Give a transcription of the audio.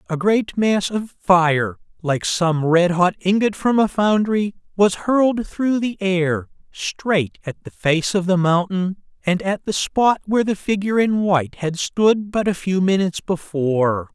A great mass of fire, like some red-hot ingot from a foundry, was hurled through the air, straight at the face of the mountain and at the spot where the figure in white had stood but a few minutes before.